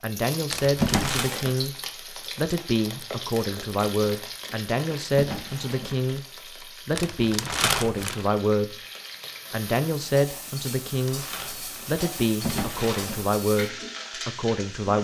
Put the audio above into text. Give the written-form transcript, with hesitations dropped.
And Daniel said unto the king, Let it be according to thy word. And Daniel said unto the king, Let it be according to thy word. And Daniel said unto the king, Let it be according to thy word, according to thy word.